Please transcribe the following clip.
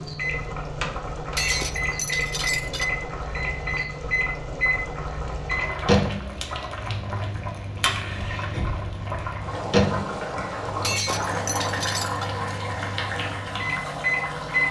(no speech)